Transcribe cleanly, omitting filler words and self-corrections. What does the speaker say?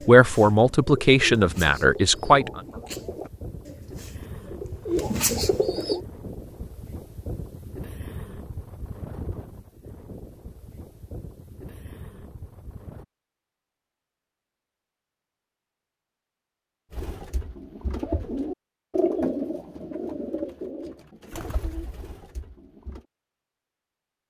wherefore multiplication of matter is quite